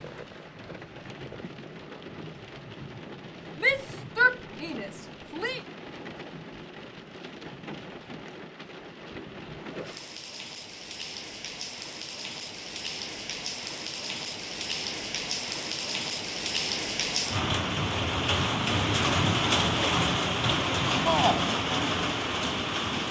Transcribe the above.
Mr. Penis, fleet.